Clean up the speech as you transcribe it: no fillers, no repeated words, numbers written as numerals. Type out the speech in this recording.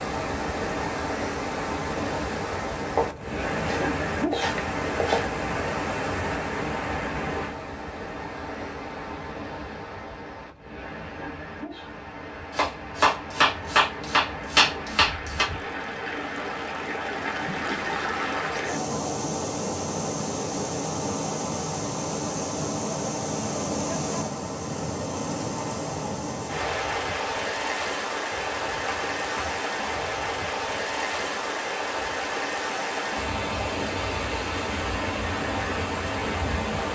(no speech)